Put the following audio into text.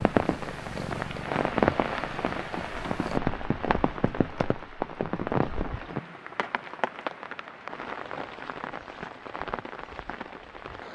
(no speech)